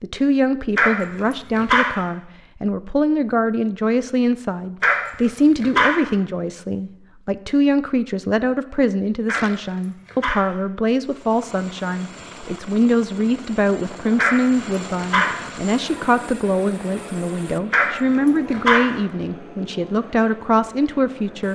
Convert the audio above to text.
The two young people had rushed down to the car and were pulling their guardian joyously inside. They seemed to do everything joyously, like two young creatures let out of prison into the sunshine. The parlor blazed with fall sunshine, its windows wreathed about with crimsoning woodbine, and as she caught the glow and glint from the window, she remembered the gray evening when she had looked out across into her future